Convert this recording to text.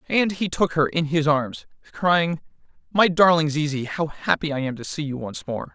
and he took her in his arms, crying, "My darling Zizi, how happy I am to see you once more."